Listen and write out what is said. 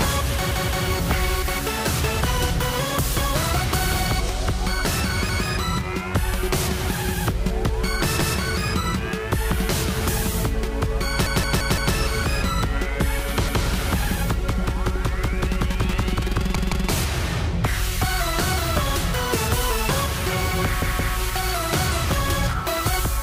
(no speech)